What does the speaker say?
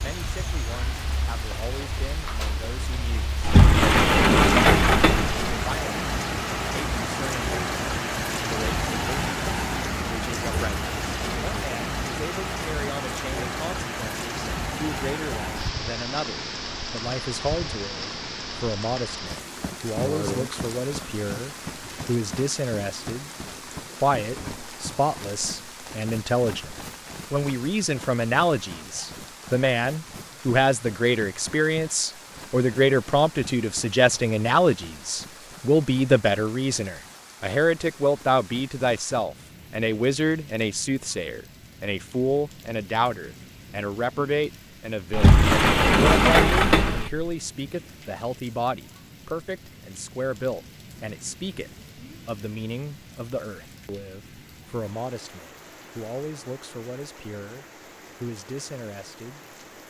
Many sickly ones have there always been among those who muse. Finally, a concerning relates to which is a remedy. One man is able to carry on a chain of consequences to a greater length than another. But life is hard to live for a modest man, who always looks for what is pure, who is disinterested, quiet, spotless, and intelligent. When we reason from analogies, the man who has the greater experience or the greater promptitude of suggesting analogies will be the better reasoner. A heretic wilt thou be to thyself, and a wizard and a soothsayer, and a fool and a doubter, and a reprobate and a villain. Purely speaketh the healthy body, perfect and square built, and it speaketh of the meaning of the earth. Live for a modest man, who always looks for what is pure, who is disinterested,